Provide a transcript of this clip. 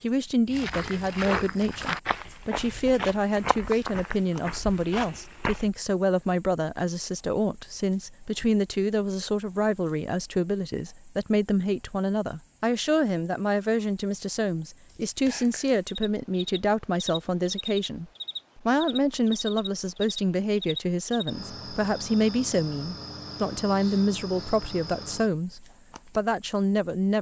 He wished indeed that he had more good nature: but she feared that I had too great an opinion of somebody else to think so well of my brother as a sister ought; since, between the two there was a sort of rivalry as to abilities, that made them hate one another. I assure him, that my aversion to Mr. Solmes is too sincere to permit me to doubt myself on this occasion. My aunt mentioned Mr. Lovelace's boasting behaviour to his servants. Perhaps he may be so mean. Not till I am the miserable property of that Solmes. But that shall never